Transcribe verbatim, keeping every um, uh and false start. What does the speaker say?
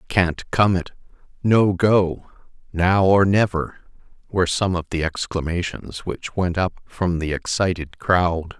can't come it, no go, now or never, were some of the exclamations which went up from the excited crowd.